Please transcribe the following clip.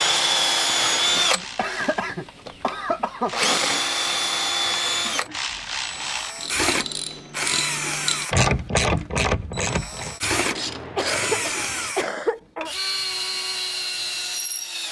(no speech)